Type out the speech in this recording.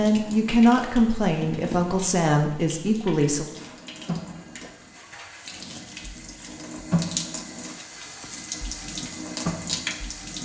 And you cannot complain if Uncle Sam is equally so.